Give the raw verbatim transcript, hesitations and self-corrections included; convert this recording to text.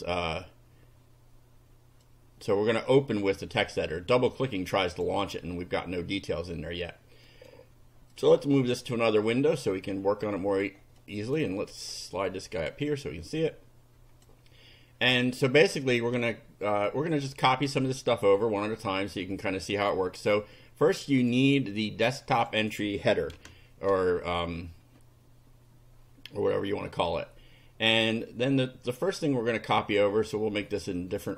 Uh, so we're going to open with the text editor. Double-clicking tries to launch it, and we've got no details in there yet. So let's move this to another window so we can work on it more e easily, and let's slide this guy up here so we can see it. And so basically, we're going to uh, we're going to just copy some of this stuff over one at a time so you can kind of see how it works. So first, you need the desktop entry header, or um, or whatever you want to call it. And then the, the first thing we're going to copy over, so we'll make this in different